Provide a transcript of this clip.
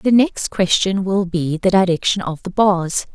The next question will be the direction of the bars.